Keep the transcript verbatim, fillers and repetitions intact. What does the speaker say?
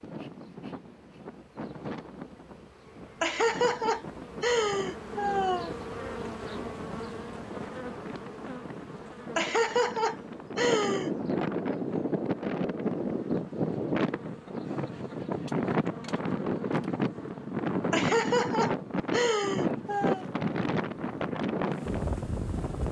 (no speech)